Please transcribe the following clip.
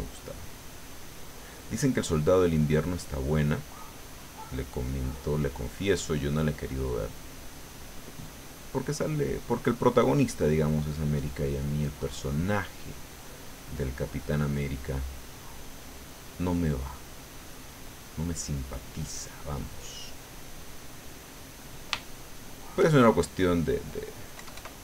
gusta. Dicen que El Soldado del Invierno está buena. Le confieso, yo no la he querido ver. Porque el protagonista, digamos, es América, y a mí el personaje del Capitán América no me va. No me simpatiza, vamos. Pero es una cuestión de